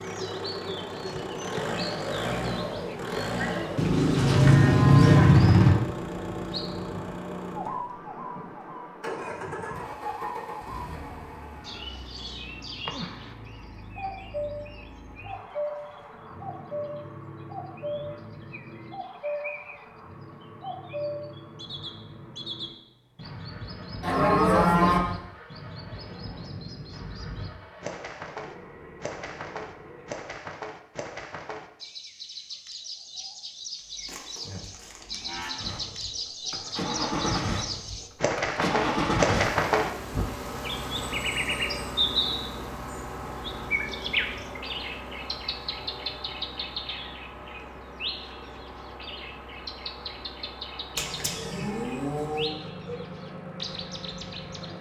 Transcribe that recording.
(no speech)